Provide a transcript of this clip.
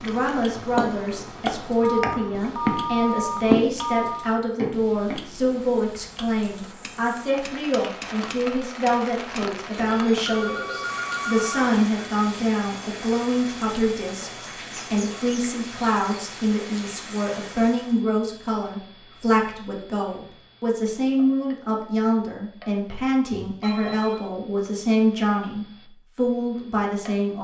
The Ramos brothers escorted Thea, and as they stepped out of the door, Silver exclaimed, "Hace frío!" and threw his velvet coat about her shoulders. The sun had gone down, a glowing copper disk, and the fleecy clouds in the east were a burning rose color, flecked with gold. It was the same moon up yonder, and panting at her elbow was the same Johnny, fooled by the same